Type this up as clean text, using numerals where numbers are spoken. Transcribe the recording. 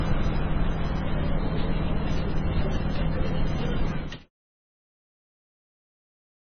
(no speech)